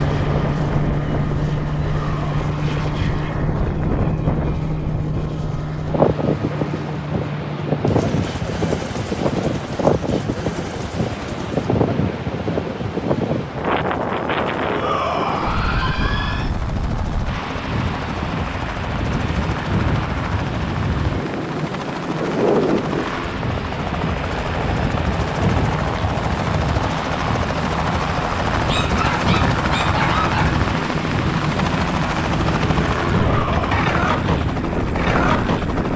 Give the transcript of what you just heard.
(no speech)